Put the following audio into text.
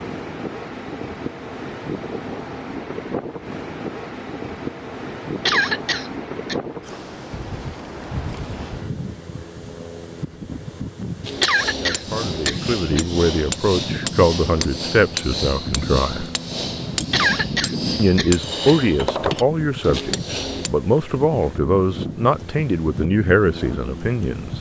That's part of the acclivity where the approach, called the 100 Steps, is now contrived. Yin is odious to all your subjects, but most of all to those not tainted with the new heresies and opinions.